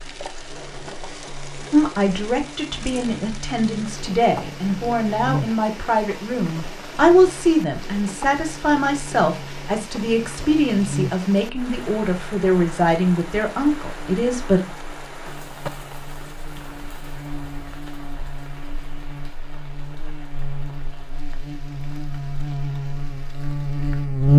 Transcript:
I directed to be in attendance today, and who are now in my private room. I will see them and satisfy myself as to the expediency of making the order for their residing with their uncle. It is but...